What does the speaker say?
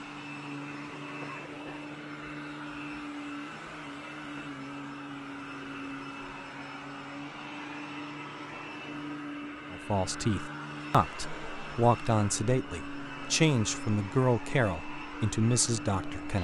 False teeth. Stopped, walked on sedately, changed from the girl Carol into Mrs. Dr. Kennedy.